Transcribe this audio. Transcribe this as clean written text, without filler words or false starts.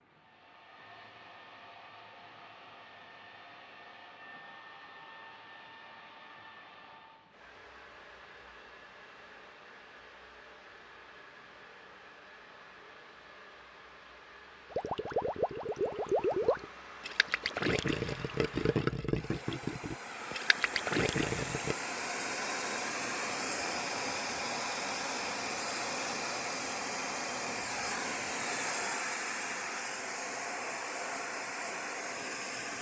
(no speech)